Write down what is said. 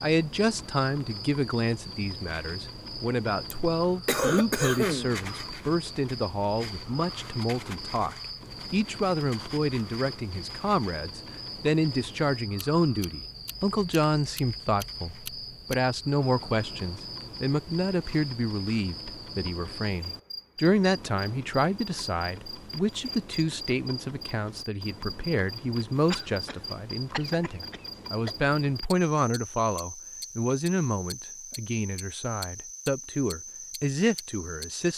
I had just time to give a glance at these matters when about 12 blue-coated servants burst into the hall with much tumult and talk, each rather employed in directing his comrades than in discharging his own duty. Uncle John seemed thoughtful, but asked no more questions, and McNutt appeared to be relieved that he refrained. During that time he tried to decide which of the two statements of accounts that he had prepared he was most justified in presenting. I was bound in point of honor to follow, and was in a moment again at her side, up to her, as if to her assistance.